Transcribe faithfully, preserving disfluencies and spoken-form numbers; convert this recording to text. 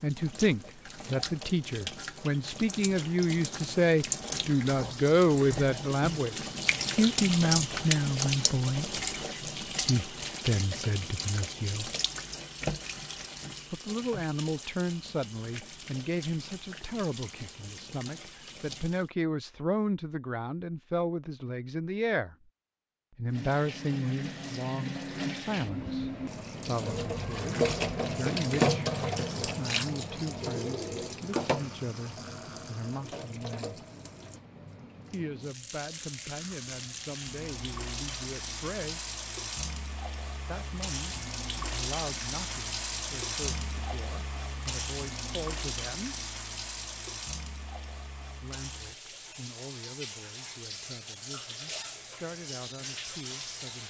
And to think that the teacher, when speaking of you, used to say, "Do not go with that Lamp-wick." "You can mount now, my boy," he then said to Pinocchio. But the little animal turned suddenly and gave him such a terrible kick in the stomach that Pinocchio was thrown to the ground and fell with his legs in the air. An embarrassingly long silence followed this, during which time the two friends looked at each other in a mocking way. "He is a bad companion, and some day he will lead you astray." At that moment a loud knocking was heard at the door, and a voice called to them. Lamp-wick and all the other boys who had travelled with him started out on a tour of